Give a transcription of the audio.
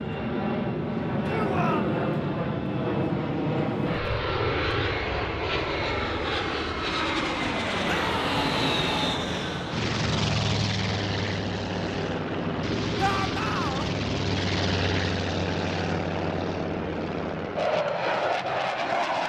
(no speech)